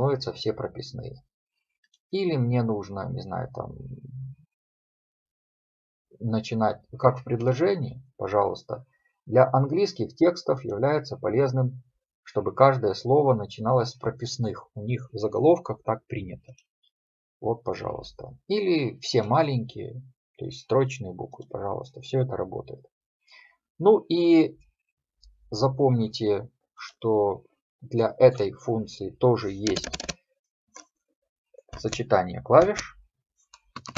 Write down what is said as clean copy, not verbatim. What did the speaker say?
становятся все прописные. Или мне нужно, не знаю, там начинать как в предложении, пожалуйста. Для английских текстов является полезным, чтобы каждое слово начиналось с прописных. У них в заголовках так принято. Вот, пожалуйста. Или все маленькие, то есть строчные буквы, пожалуйста. Все это работает. Ну и запомните, что для этой функции тоже есть сочетание клавиш.